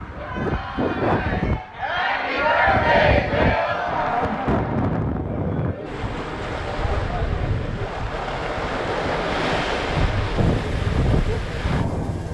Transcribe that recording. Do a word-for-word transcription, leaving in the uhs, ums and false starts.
(no speech)